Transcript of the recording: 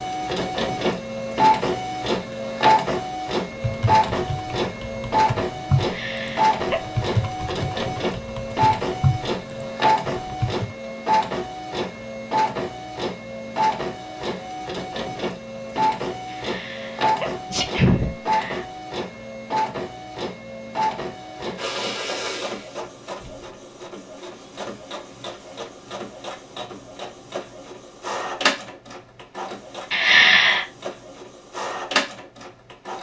(no speech)